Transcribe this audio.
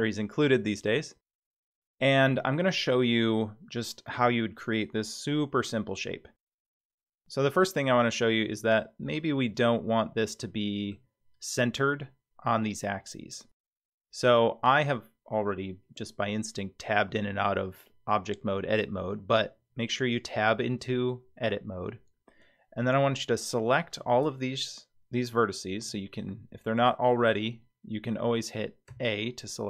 He's included these days. And I'm going to show you just how you would create this super simple shape. So the first thing I want to show you is that maybe we don't want this to be centered on these axes. So I have already, just by instinct, tabbed in and out of object mode, edit mode, but make sure you tab into edit mode. And then I want you to select all of these vertices. So you can, if they're not already, you can always hit A to select